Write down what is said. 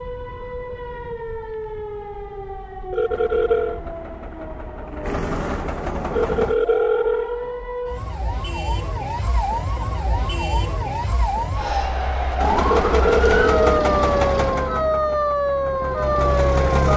(no speech)